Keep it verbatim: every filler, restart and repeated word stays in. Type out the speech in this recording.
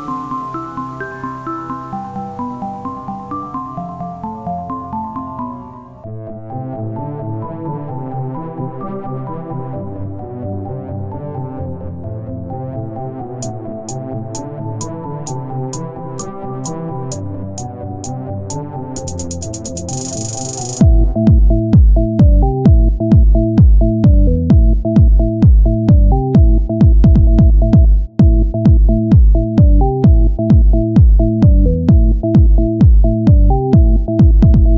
(no speech)